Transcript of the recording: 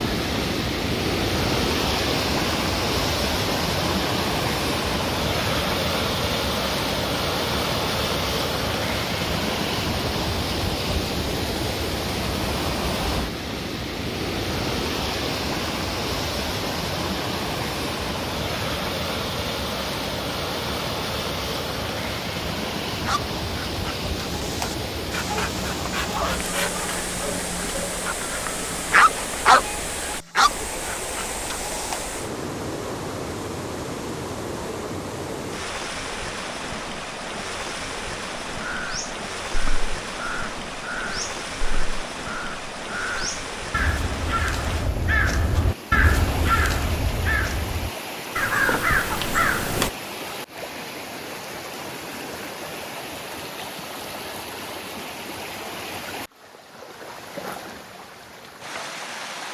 (no speech)